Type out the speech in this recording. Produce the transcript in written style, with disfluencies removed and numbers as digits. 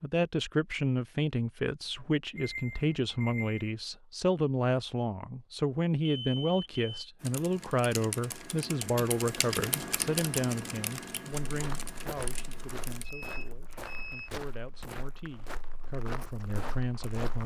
But that description of fainting fits, which is contagious among ladies, seldom lasts long, so when he had been well kissed and a little cried over, Mrs. Bartle recovered, set him down again, wondering how she could have been so foolish, and poured out some more tea. Recovered from their trance of admiration,